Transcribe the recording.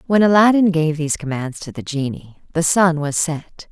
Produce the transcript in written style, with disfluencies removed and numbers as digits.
When Aladdin gave these commands to the genie, the sun was set,